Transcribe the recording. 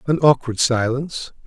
An awkward silence.